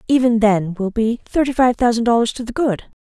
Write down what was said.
Even then, we'll be $35,000 to the good.